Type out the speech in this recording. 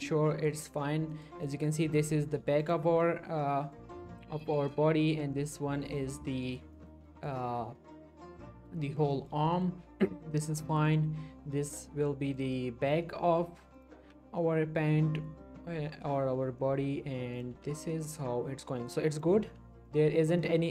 sure it's fine. As you can see, this is the back of our body, and this one is the whole arm. This is fine. This will be the back of our pant or our body, and this is how it's going. So it's good. There isn't any